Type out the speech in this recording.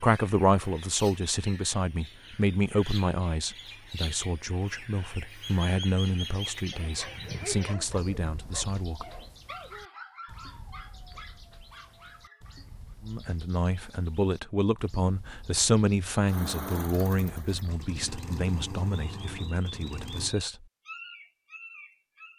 crack of the rifle of the soldier sitting beside me made me open my eyes, and I saw George Milford, whom I had known in the Pearl Street days, sinking slowly down to the sidewalk. And knife and bullet were looked upon as so many fangs of the roaring, abysmal beast they must dominate if humanity were to persist.